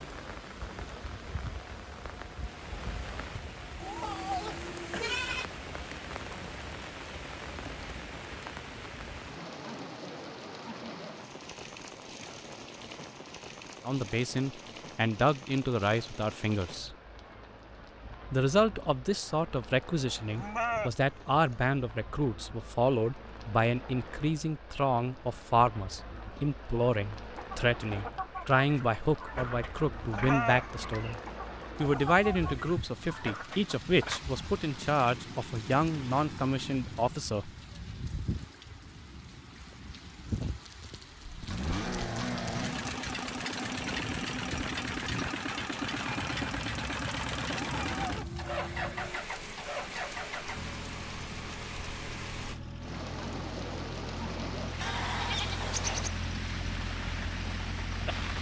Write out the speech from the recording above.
On the basin and dug into the rice with our fingers. The result of this sort of requisitioning was that our band of recruits were followed by an increasing throng of farmers, imploring, threatening, trying by hook or by crook to win back the stolen. We were divided into groups of 50, each of which was put in charge of a young non-commissioned officer.